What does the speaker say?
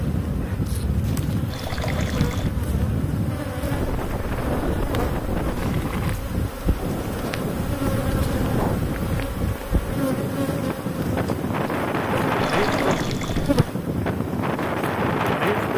(no speech)